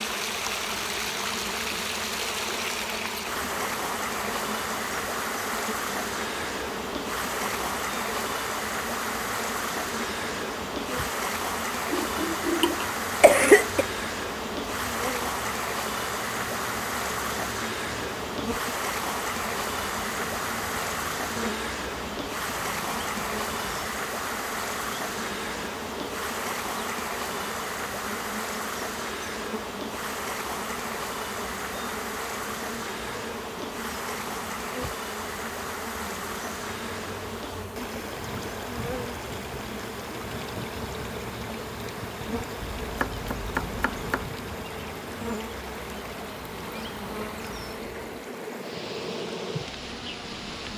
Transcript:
(no speech)